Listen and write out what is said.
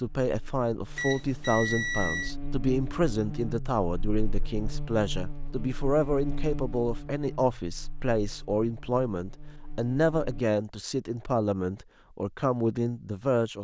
to pay a fine of £40,000, to be imprisoned in the Tower during the king's pleasure, to be forever incapable of any office, place or employment, and never again to sit in Parliament or come within the verge of